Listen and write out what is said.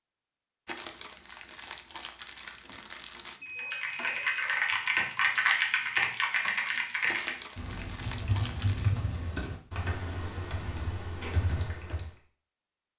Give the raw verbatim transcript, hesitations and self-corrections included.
(no speech)